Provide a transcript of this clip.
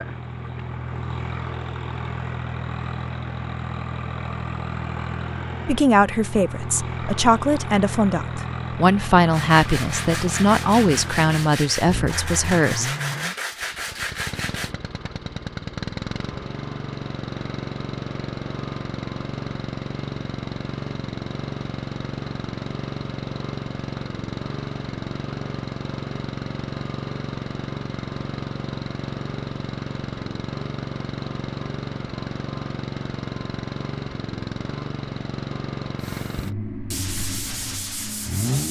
Picking out her favorites, a chocolate and a fondant. One final happiness that does not always crown a mother's efforts was hers.